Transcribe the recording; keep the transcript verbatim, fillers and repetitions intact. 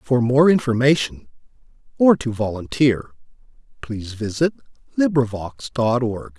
For more information or to volunteer, please visit LibriVox dot org.